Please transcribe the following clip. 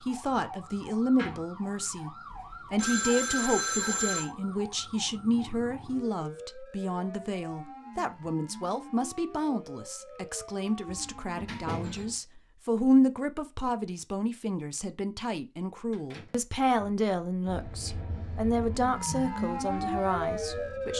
he thought of the illimitable Mercy, and he dared to hope for the day in which he should meet her he loved beyond the veil. "That woman's wealth must be boundless," exclaimed aristocratic dowagers, for whom the grip of poverty's bony fingers had been tight and cruel. She was pale and ill in looks, and there were dark circles under her eyes, which